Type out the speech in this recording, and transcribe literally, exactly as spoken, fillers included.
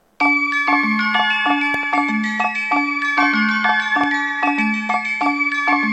(no speech)